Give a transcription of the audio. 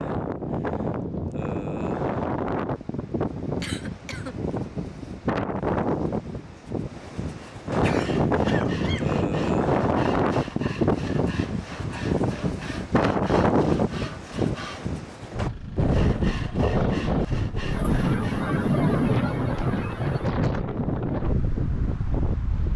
(no speech)